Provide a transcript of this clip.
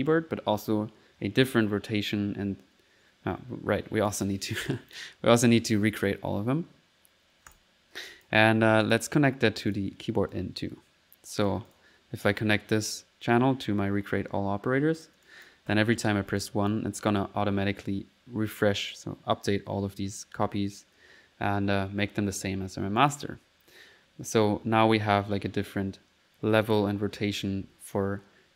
keyboard, but also a different rotation. And we also need to recreate all of them. And let's connect that to the keyboard in too. So if I connect this channel to my recreate all operators, then every time I press 1, it's gonna automatically refresh, so update all of these copies and make them the same as my master. So now we have like a different level and rotation for